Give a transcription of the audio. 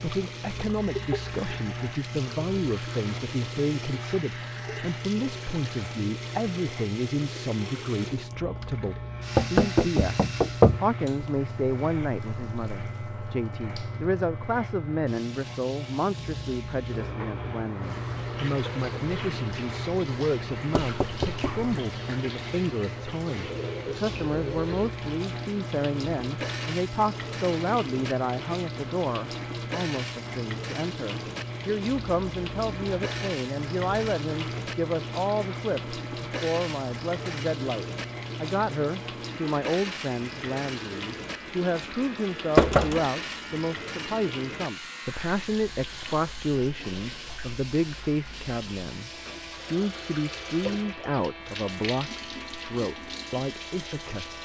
but in economic discussions, which is the value of things that is being considered. And from this point of view, everything is in some degree destructible. C.P.S. Hawkins may stay one night with his mother. J.T. There is a class of men in Bristol monstrously prejudiced against landlords. The most magnificent and solid works of man have crumbled under the finger of time. The customers were mostly seafaring men, and they talked so loudly that I hung at the door, almost afraid to enter. Here you comes and tells me of a train, and here I let him give us all the slip before my blessed red light. I got her through my old friend Landry, who has proved himself throughout the most surprising trump. The passionate expostulations of the big-faced cabman seemed to be squeezed out of a blocked throat, like Ithaca